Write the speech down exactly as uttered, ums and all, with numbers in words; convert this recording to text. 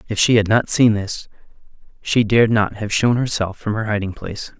If she had not seen this, she dared not have shown herself from her hiding place.